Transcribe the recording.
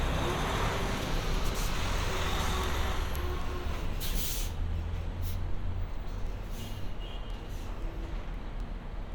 (no speech)